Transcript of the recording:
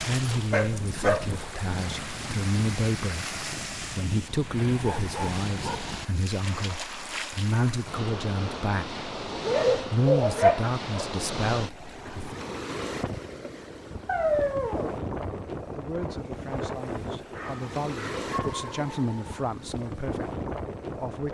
Then he lay with Zakia's Taj till near daybreak, when he took leave of his wives and his uncle, and mounted Kurajan's back. Nor was the darkness dispelled. The words of the French language have a value which the gentlemen of France know perfectly, of which